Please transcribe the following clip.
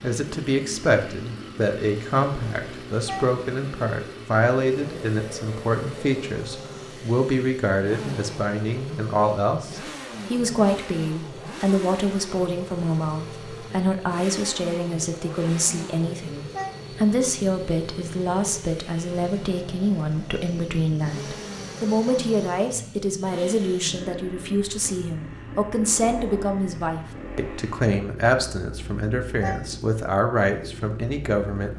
Is it to be expected that a compact thus broken in part, violated in its important features, will be regarded as binding in all else? He was quite pale, and the water was pouring from her mouth, and her eyes were staring as if they couldn't see anything. And this here bit is the last bit as I'll ever take anyone to In Between Land. The moment he arrives, it is my resolution that you refuse to see him, or consent to become his wife. To claim abstinence from interference with our rights from any government